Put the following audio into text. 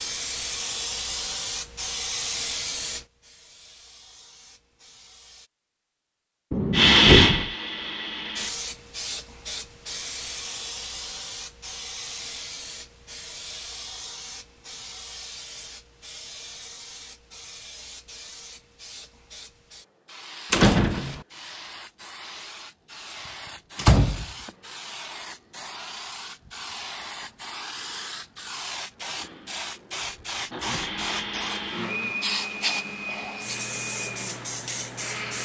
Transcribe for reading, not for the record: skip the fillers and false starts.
(no speech)